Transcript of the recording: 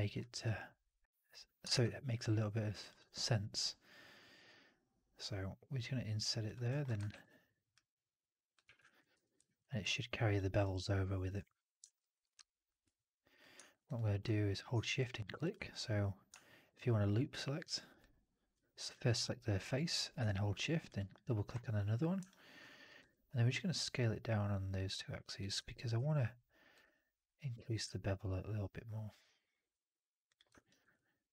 make it so it makes a little bit of sense. So we're just going to inset it there, then and it should carry the bells over with it. What I'm going to do is hold shift and click. So if you want to loop select, so first select the face and then hold shift and double click on another one. And then we're just going to scale it down on those two axes because I want to increase the bevel a little bit more.